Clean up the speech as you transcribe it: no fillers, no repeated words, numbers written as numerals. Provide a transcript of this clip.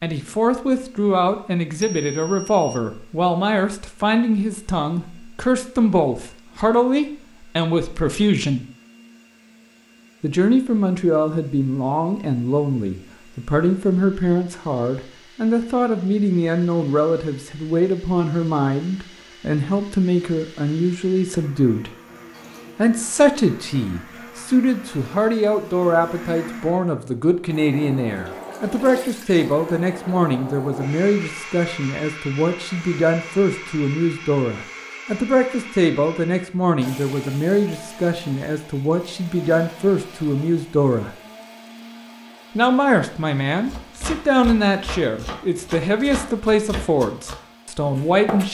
and he forthwith drew out and exhibited a revolver, while Mirest, finding his tongue, cursed them both, heartily and with profusion. The journey from Montreal had been long and lonely, the parting from her parents hard, and the thought of meeting the unknown relatives had weighed upon her mind and helped to make her unusually subdued. And such a tea, suited to hearty outdoor appetites born of the good Canadian air. At the breakfast table the next morning there was a merry discussion as to what should be done first to amuse Dora. At the breakfast table the next morning there was a merry discussion as to what should be done first to amuse Dora. "Now, Mirest, my man, sit down in that chair. It's the heaviest the place affords. Stone white and